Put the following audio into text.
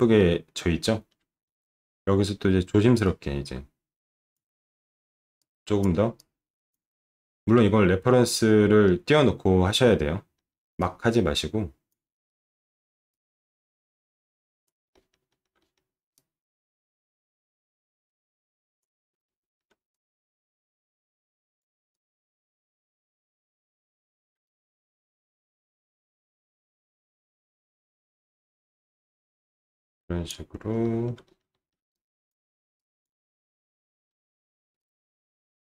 예쁘게 져 있죠. 여기서 또 이제 조심스럽게 이제 조금 더, 물론 이걸 레퍼런스를 띄워놓고 하셔야 돼요. 막 하지 마시고. 이런 식으로